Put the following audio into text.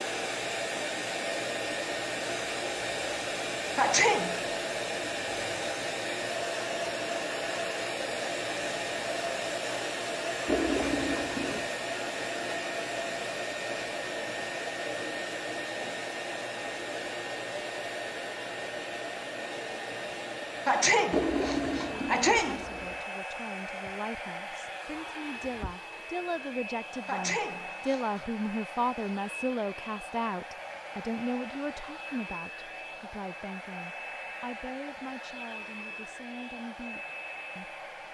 Got 10. Got 10. Got 10. To return to the lighthouse. Simply Dilla the rejected one. Dilla whom her father Masilo cast out. I don't know what you are talking about, replied Banquo. I buried my child under the sand on the beach.